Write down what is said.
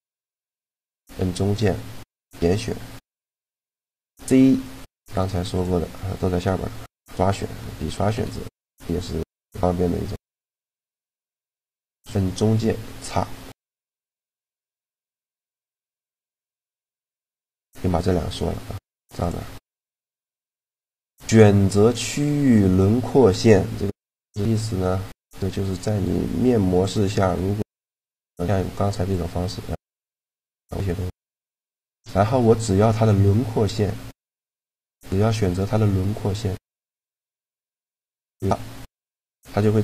跟中线点选 C， 刚才说过的都在下边，刷选比刷选择也是方便的一种。分中键叉，先把这两个说了啊，这样的。选择区域轮廓线，这个意思呢，这就是在你面模式下，如果像刚才这种方式，有些东西，然后我只要它的轮廓线，只要选择它的轮廓线，它就会